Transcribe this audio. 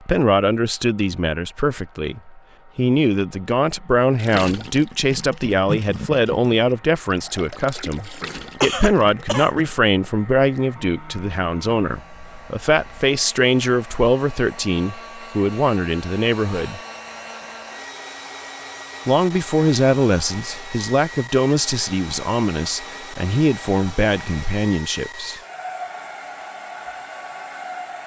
Penrod understood these matters perfectly. He knew that the gaunt brown hound Duke chased up the alley had fled only out of deference to a custom. Yet Penrod could not refrain from bragging of Duke to the hound's owner, a fat-faced stranger of 12 or 13 who had wandered into the neighborhood. Long before his adolescence, his lack of domesticity was ominous, and he had formed bad companionships.